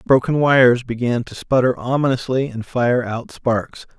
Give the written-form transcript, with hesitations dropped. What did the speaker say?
Broken wires began to sputter ominously and fire out sparks.